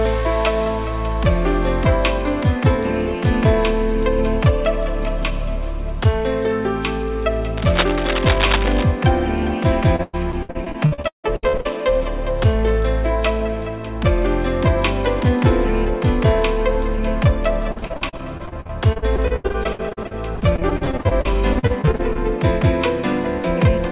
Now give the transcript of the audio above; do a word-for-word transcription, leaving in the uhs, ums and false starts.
(no speech)